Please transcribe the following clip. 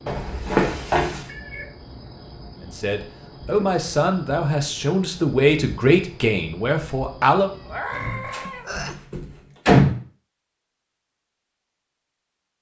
and said, "O my son, thou hast shown us the way to great gain, wherefore Allah—"